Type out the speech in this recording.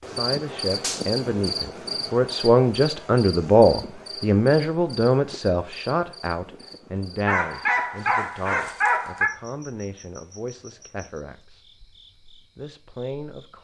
By the ship and beneath it, for it swung just under the ball. The immeasurable dome itself shot out and down into the dark like a combination of voiceless cataracts. This plane of